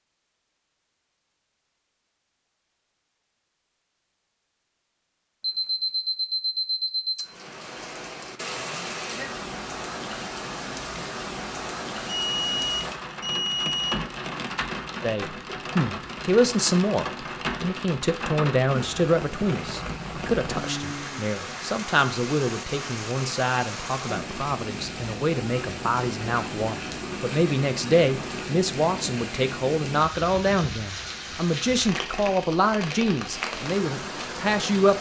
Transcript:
He listened some more. Then he came tiptoeing down and stood right between us. I could have touched him, nearly. Sometimes the widow would take me one side and talk about Providence in a way to make a body's mouth water. But maybe next day, Miss Watson would take hold and knock it all down again. A magician could call up a lot of genies, and they would pass you up